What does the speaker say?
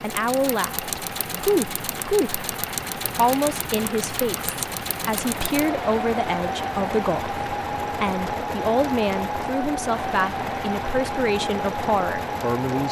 An owl laughed, "Hoo, hoo," almost in his face, as he peered over the edge of the gulf, and the old man threw himself back in a perspiration of horror. Hermes